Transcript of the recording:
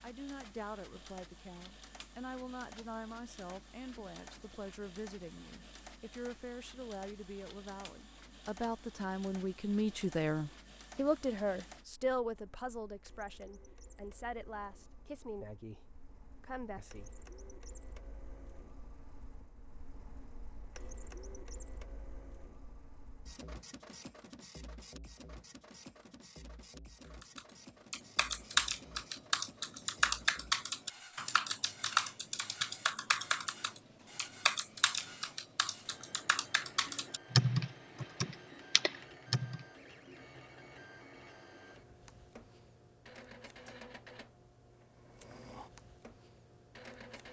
"I do not doubt it," replied the Count, "and I will not deny myself and Blanche the pleasure of visiting you, if your affairs should allow you to be at La Vallée, about the time when we can meet you there." He looked at her, still with a puzzled expression, and said at last, "Kiss me, Maggie. Come, Bessy."